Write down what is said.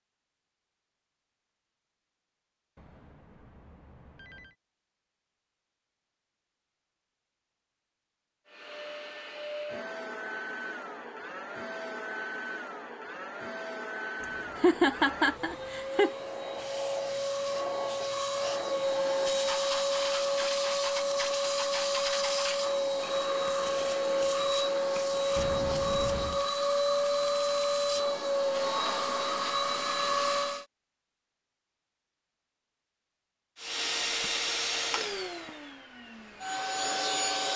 (no speech)